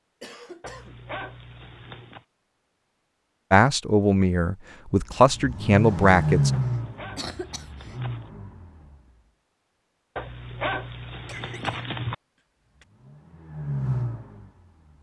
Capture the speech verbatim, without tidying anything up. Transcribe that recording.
Vast oval mirror with clustered candle brackets.